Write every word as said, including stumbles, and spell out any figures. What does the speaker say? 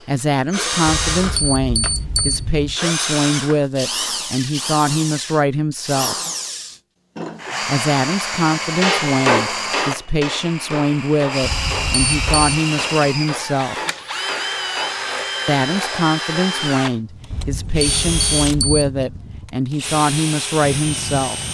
As Adam's confidence waned, his patience waned with it, and he thought he must right himself. As Adam's confidence waned, his patience waned with it, and he thought he must right himself. Adam's confidence waned, his patience waned with it, and he thought he must right himself.